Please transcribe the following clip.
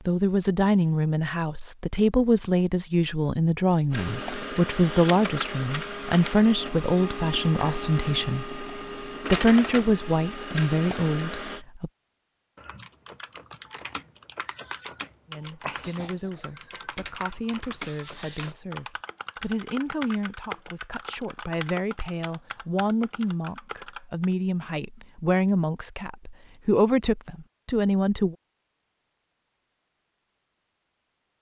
Though there was a dining room in the house, the table was laid as usual in the drawing room, which was the largest room, and furnished with old-fashioned ostentation. The furniture was white and very old. When dinner was over, but coffee and preserves had been served. But his incoherent talk was cut short by a very pale, wan-looking monk of medium height, wearing a monk's cap, who overtook them. To anyone to